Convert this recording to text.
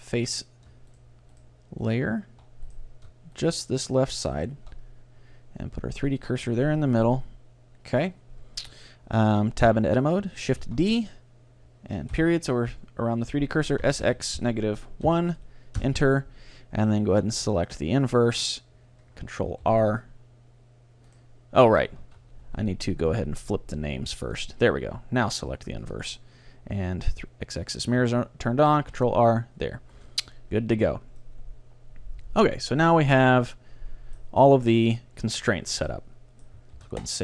face layer, just this left side, and put our 3D cursor there in the middle. Okay. Tab into edit mode, Shift D, and period. So we're around the 3D cursor, SX -1, enter, and then go ahead and select the inverse, Control R. Oh, right. I need to go ahead and flip the names first. There we go. Now select the inverse. And X-axis mirrors are turned on, Control R, there. Good to go. Okay, so now we have all of the constraints set up. Let's go ahead and save.